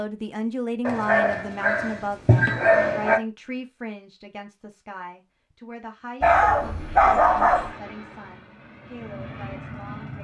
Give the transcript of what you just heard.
The undulating line of the mountain above them, rising tree-fringed against the sky, to where the highest peak of the setting sun, haloed by its long